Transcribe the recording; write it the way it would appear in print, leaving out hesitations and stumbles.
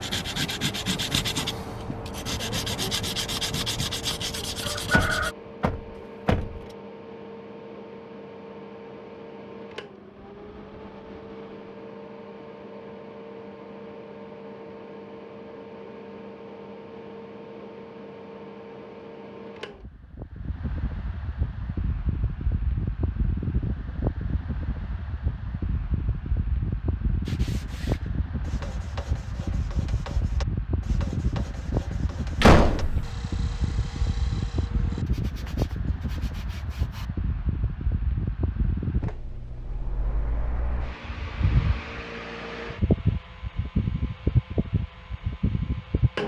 (no speech)